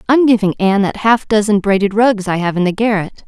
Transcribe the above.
I'm giving Anne that half-dozen braided rugs I have in the garret.